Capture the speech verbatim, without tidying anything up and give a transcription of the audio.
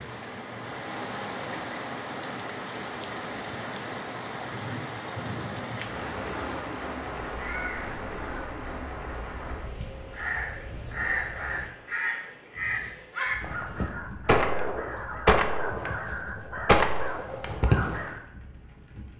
(no speech)